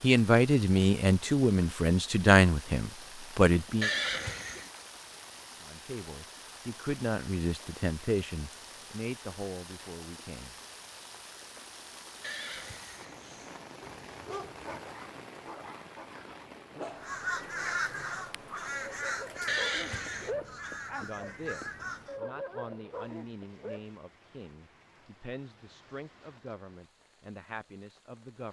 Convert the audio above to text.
He invited me and 2 women friends to dine with him, but it being on table, he could not resist the temptation and ate the whole before we came. And on this, not on the unmeaning name of king, depends the strength of government and the happiness of the governed.